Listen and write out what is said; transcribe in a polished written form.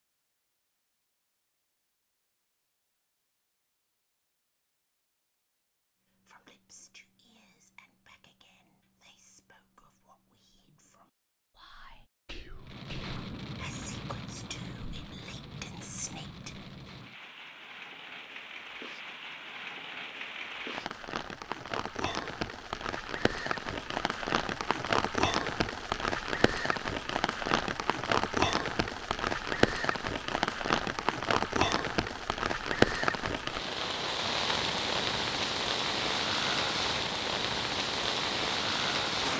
From lips to ears and back again, they spoke of what we hid from. Why? As secrets do, it leaked and sneaked.